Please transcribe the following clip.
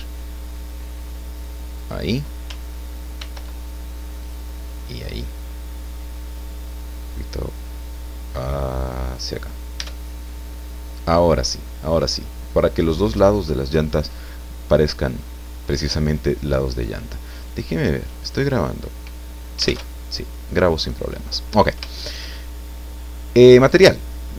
Ahí. Y ahí. Listo. Hacia acá. Ahora sí, ahora sí. Para que los dos lados de las llantas parezcan precisamente lados de llanta. Déjeme ver, estoy grabando. Sí, grabo sin problemas. Ok. Material.